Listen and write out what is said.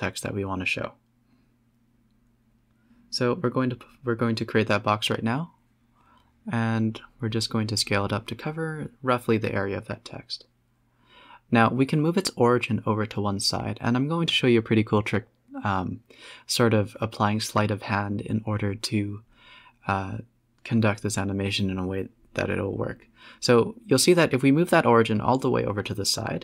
text that we want to show. So we're going to create that box right now, and we're just going to scale it up to cover roughly the area of that text. Now we can move its origin over to one side, and I'm going to show you a pretty cool trick, sort of applying sleight of hand in order to conduct this animation in a way that it'll work. So you'll see that if we move that origin all the way over to the side,